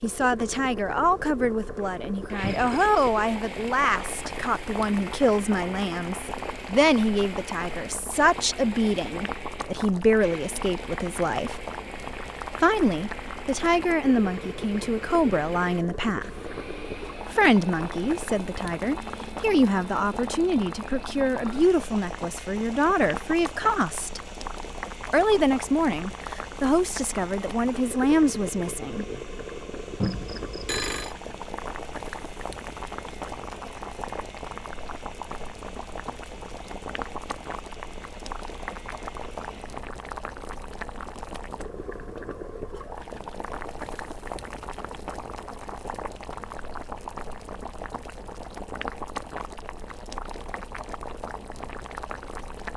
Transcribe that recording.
He saw the tiger all covered with blood, and he cried, "Oh-ho, I have at last caught the one who kills my lambs." Then he gave the tiger such a beating that he barely escaped with his life. Finally, the tiger and the monkey came to a cobra lying in the path. "Friend monkey," said the tiger, "here you have the opportunity to procure a beautiful necklace for your daughter, free of cost." Early the next morning, the host discovered that one of his lambs was missing.